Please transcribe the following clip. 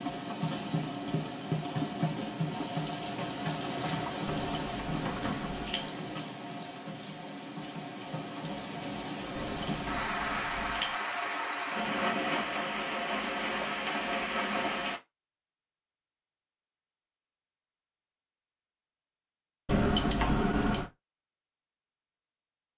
(no speech)